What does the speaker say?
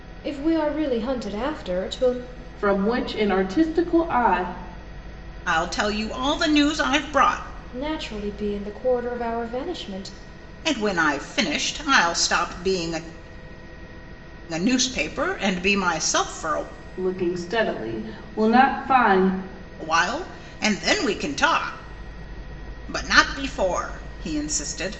If we are really hunted after, 'twill... From which an artistical eye... I'll tell you all the news I've brought. Naturally be in the quarter of our vanishment. And when I've finished, I'll stop being a newspaper and be myself for a... Looking steadily. Will not find... A while, and then we can talk. But not before, he insisted.